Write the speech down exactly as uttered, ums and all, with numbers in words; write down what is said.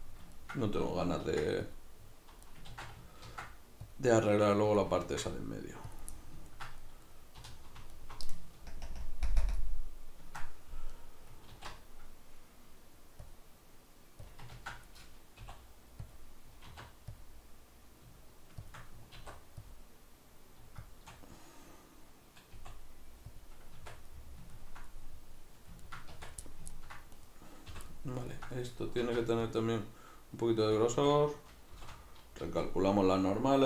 No tengo ganas de... de arreglar luego la parte esa de en medio. Vale, esto tiene que tener también un poquito de grosor. Recalculamos las normales.